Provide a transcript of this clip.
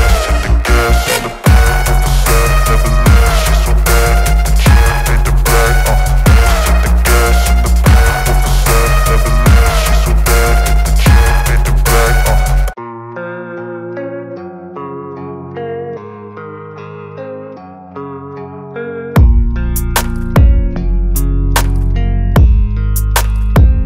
(no speech)